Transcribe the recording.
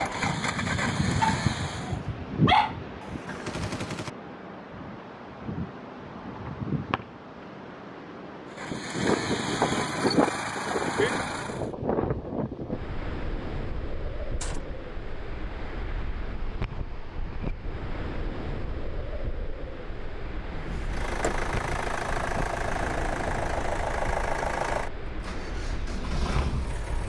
(no speech)